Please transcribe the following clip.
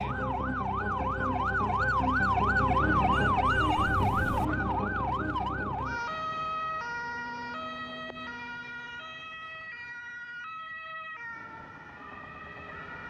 (no speech)